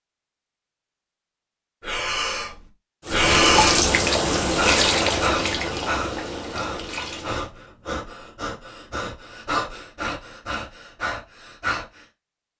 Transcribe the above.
(no speech)